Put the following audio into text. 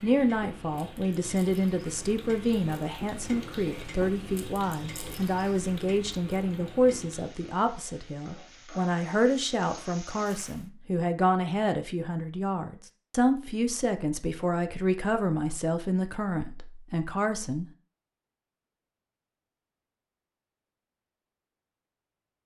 Near nightfall, we descended into the steep ravine of a handsome creek 30 feet wide, and I was engaged in getting the horses up the opposite hill when I heard a shout from Carson, who had gone ahead a few hundred yards. Some few seconds before I could recover myself in the current, and Carson,